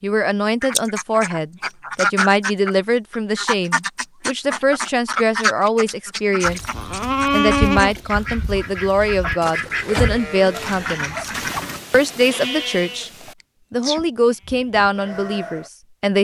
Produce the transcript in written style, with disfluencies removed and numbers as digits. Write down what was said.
You were anointed on the forehead, that you might be delivered from the shame which the first transgressor always experienced, and that you might contemplate the glory of God with an unveiled countenance. First days of the church, the Holy Ghost came down on believers, and they